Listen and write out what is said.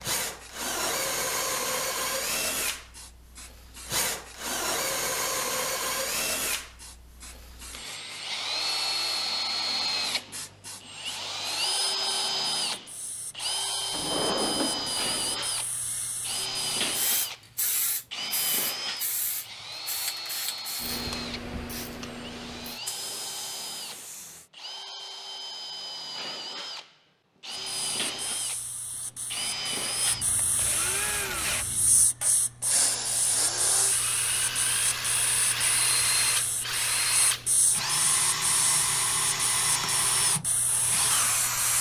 (no speech)